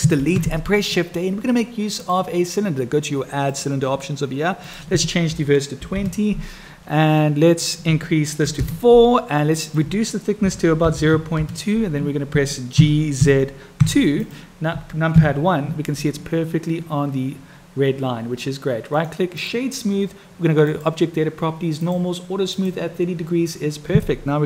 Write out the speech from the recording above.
delete and press Shift A, and we're going to make use of a cylinder. Go to your add cylinder options over here. Let's change the verge to 20, and let's increase this to 4, and let's reduce the thickness to about 0.2, and then we're going to press GZ2. Now numpad 1, we can see it's perfectly on the red line, which is great. Right click, shade smooth. We're going to go to object data properties, normals, auto smooth at 30 degrees is perfect. Now